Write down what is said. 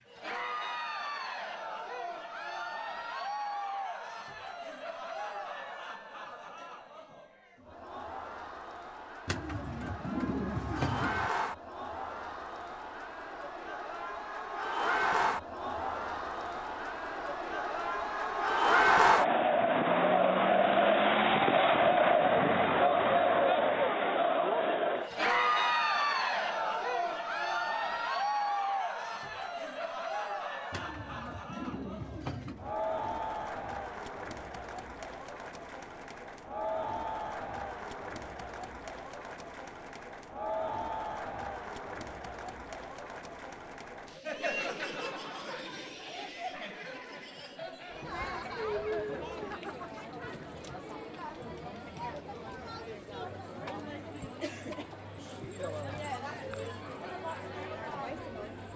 (no speech)